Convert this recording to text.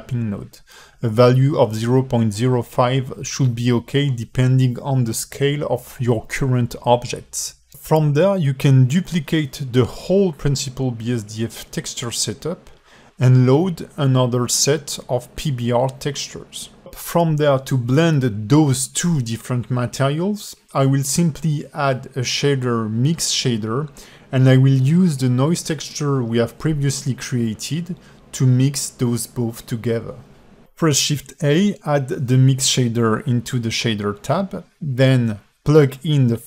mapping node. A value of 0.05 should be okay depending on the scale of your current objects. From there, you can duplicate the whole Principled BSDF texture setup and load another set of PBR textures. From there, to blend those two different materials, I will simply add a shader mix shader, and I will use the noise texture we have previously created to mix those both together. Press Shift A, add the mix shader into the shader tab, then plug in the